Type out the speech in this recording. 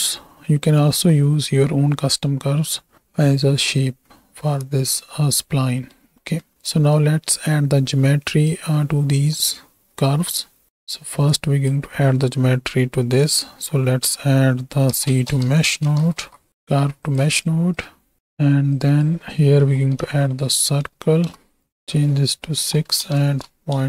You can also use your own custom curves as a shape for this spline. Okay, so now let's add the geometry to these curves. So first we're going to add the geometry to this. So let's add the C to mesh node, curve to mesh node, and then here we're going to add the circle, change this to 6 and 0.5.